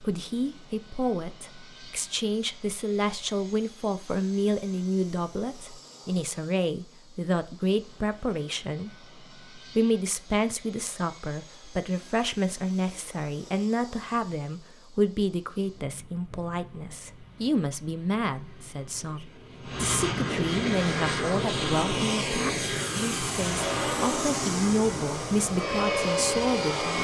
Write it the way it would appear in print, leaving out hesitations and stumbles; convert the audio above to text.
Could he, a poet, exchange this celestial windfall for a meal and a new doublet? In his array, without great preparation, we may dispense with the supper, but refreshments are necessary, and not to have them would be the greatest impoliteness. You must be mad, said some. To seek a tree when you have all that wealth in your pack, these things often ignoble, misbegotten, sordid,